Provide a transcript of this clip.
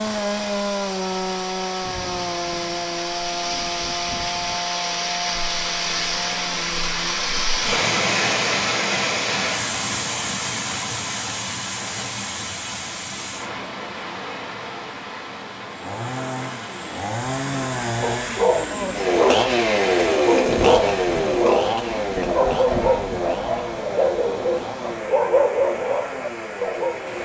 (no speech)